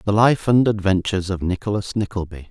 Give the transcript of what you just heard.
The Life and Adventures of Nicholas Nickleby.